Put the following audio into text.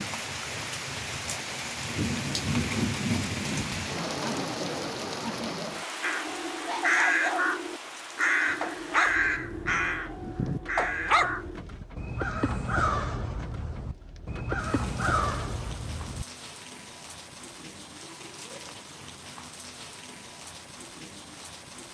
(no speech)